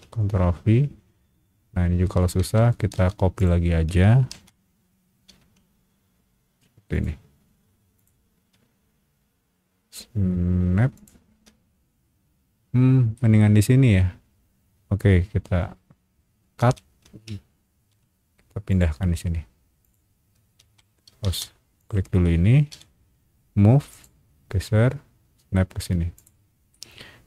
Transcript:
Ctrl V. Nah ini juga kalau susah kita copy lagi aja. Seperti ini. Snap. Mendingan di sini ya. Oke, kita cut. Kita pindahkan di sini. Terus klik dulu ini. Move, geser, snap ke sini.